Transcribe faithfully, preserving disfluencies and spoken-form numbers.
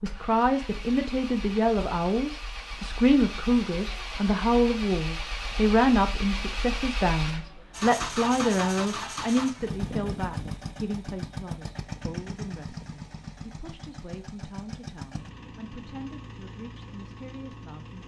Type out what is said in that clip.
with cries that imitated the yell of owls, the scream of cougars, and the howl of wolves. They ran up in successive bounds, let fly their arrows, and instantly fell back, giving place to others, bold and restless. He pushed his way from town to town, and pretended to have reached the mysterious mountains